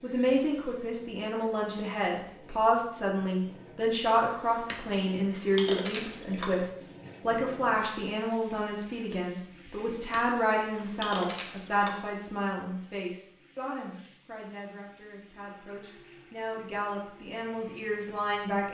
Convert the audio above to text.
With amazing quickness the animal lunged ahead, paused suddenly, then shot across the plain in a series of leaps and twists. Like a flash the animal was on its feet again, but with Tad riding in the saddle, a satisfied smile on his face. "Got him!" cried Ned Rector as Tad approached, now at a gallop, the animal's ears lying back